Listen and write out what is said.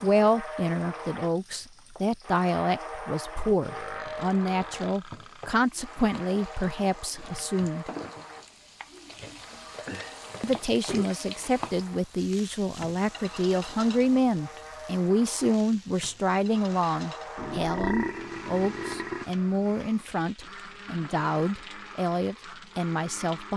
"Well," interrupted Oakes, "that dialect was poor, unnatural, consequently perhaps assumed. The invitation was accepted with the usual alacrity of hungry men, and we soon were striding along, Allen, Oakes, and Moore in front, and Dowd, Elliott, and myself behind.